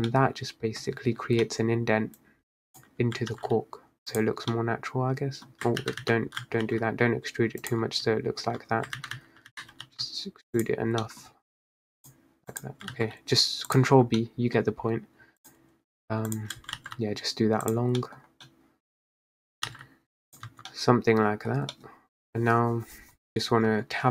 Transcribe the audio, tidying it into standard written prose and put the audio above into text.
And that just basically creates an indent into the cork, so it looks more natural, I guess. Oh, don't do that. Don't extrude it too much so it looks like that. Just extrude it enough like that. Okay, just Control B. You get the point. Yeah, just do that along. Something like that. And now just want to